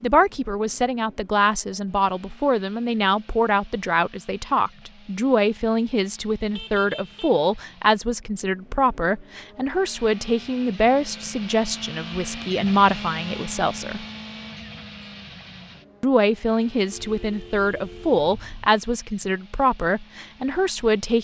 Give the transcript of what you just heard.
The barkeeper was setting out the glasses and bottle before them, and they now poured out the draught as they talked, Drouet filling his to within a third of full, as was considered proper, and Herstwood taking the barest suggestion of whisky and modifying it with seltzer. Drouet filling his to within a third of full, as was considered proper, and Herstwood taking